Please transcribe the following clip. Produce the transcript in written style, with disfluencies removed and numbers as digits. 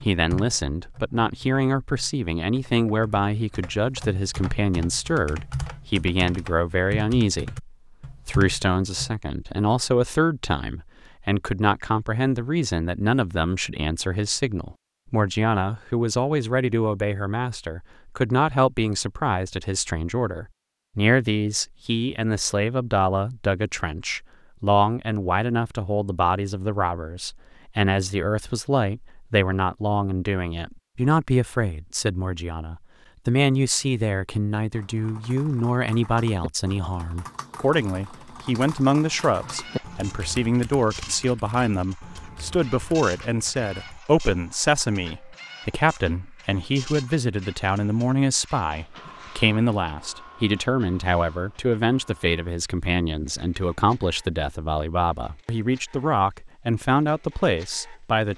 He then listened, but not hearing or perceiving anything whereby he could judge that his companion stirred, he began to grow very uneasy. Threw stones a second, and also a third time, and could not comprehend the reason that none of them should answer his signal. Morgiana, who was always ready to obey her master, could not help being surprised at his strange order. Near these, he and the slave Abdallah dug a trench, long and wide enough to hold the bodies of the robbers, and as the earth was light, they were not long in doing it. "Do not be afraid," said Morgiana. "The man you see there can neither do you nor anybody else any harm." Accordingly, he went among the shrubs, and perceiving the door concealed behind them, stood before it and said, "Open, Sesame!" The captain, and he who had visited the town in the morning as spy, came in the last. He determined, however, to avenge the fate of his companions and to accomplish the death of Ali Baba. He reached the rock and found out the place by the